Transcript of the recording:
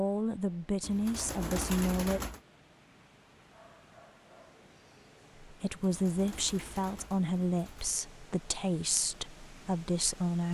All the bitterness of this knowledge. It was as if she felt on her lips the taste of dishonor.